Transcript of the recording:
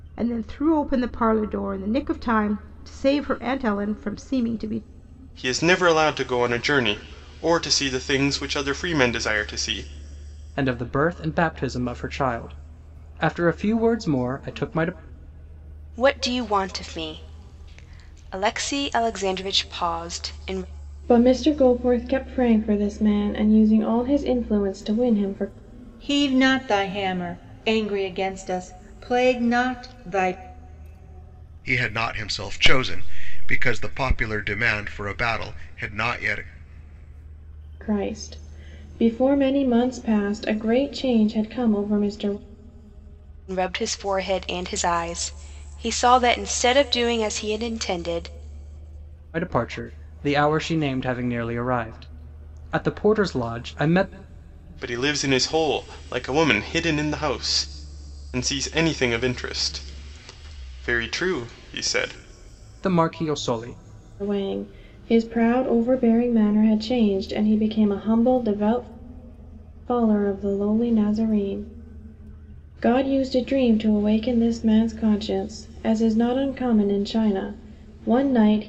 and then threw open the parlor door in the nick of time to save her Aunt Ellen from seeming to be. He is never allowed to go on a journey, or to see the things which other freemen desire to see. And of the birth and baptism of her child. After a few words more, I took my What do you want of me? Alexey Alexandrovitch paused in. But Mr. Goforth kept praying for this man and using all his influence to win him for. Heave not thy hammer, angry against us. Plague not thy. He had not himself chosen, because the popular demand for a battle had not yet. Christ. Before many months passed, a great change had come over Mr. Rubbed his forehead and his eyes. He saw that instead of doing as he had intended. My departure, the hour she named having nearly arrived. At the porter's lodge I met. But he lives in his hole, like a woman hidden in the house, and sees anything of interest. Very true, he said. The Marquis Ossoli. Wang. His proud, overbearing manner had changed, and he became a humble, devout follower of the lowly Nazarene. God used a dream to awaken this man's conscience, as is not uncommon in China. One night